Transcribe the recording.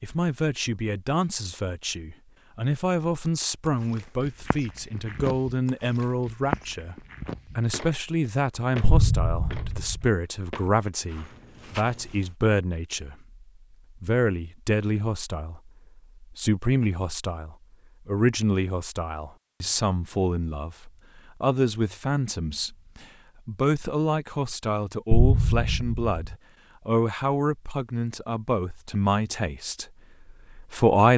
If my virtue be a dancer's virtue, and if I have often sprung with both feet into gold and emerald rapture, and especially that I am hostile to the spirit of gravity, that is bird nature. Verily, deadly hostile, supremely hostile, originally hostile. Some fall in love, others with phantoms, both alike hostile to all flesh and blood. Oh, how repugnant are both to my taste! For I